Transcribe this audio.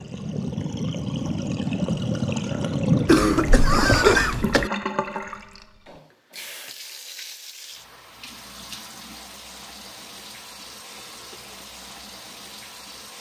(no speech)